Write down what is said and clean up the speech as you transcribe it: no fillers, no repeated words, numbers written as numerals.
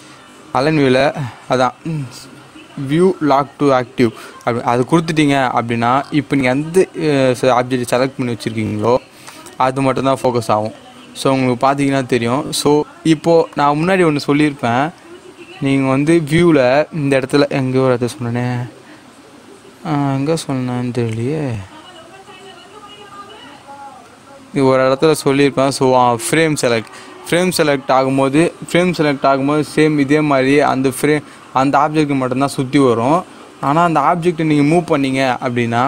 Align வியூவில் அதான் view lock to active அது கொடுத்துட்டீங்க அப்படின்னா இப்போ நீங்கள் எந்த ஆப்ஜெக்ட் செலக்ட் பண்ணி வச்சுருக்கீங்களோ அது மட்டும்தான் ஃபோக்கஸ் ஆகும். ஸோ உங்களுக்கு பார்த்தீங்கன்னா தெரியும். ஸோ இப்போது நான் முன்னாடி ஒன்று சொல்லியிருப்பேன், நீங்கள் வந்து வியூவில் இந்த இடத்துல எங்கே ஒரு இடத்த சொன்னேனே, எங்கே சொன்னேன்னு தெரியலையே, ஒரு இடத்துல சொல்லியிருப்பேன். ஸோ ஃப்ரேம் செலக்ட் ஆகும்போது சேம் இதே மாதிரி அந்த ஆப்ஜெக்ட் மட்டும்தான் சுற்றி வரும். ஆனால் அந்த ஆப்ஜெக்டை நீங்கள் மூவ் பண்ணிங்க அப்படின்னா